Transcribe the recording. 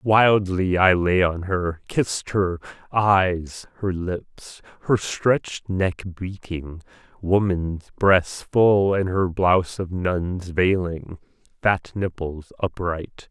Wildly I lay on her, kissed her eyes, her lips, her stretched neck beating, woman's breasts full and her blouse of nun's veiling, fat nipples upright,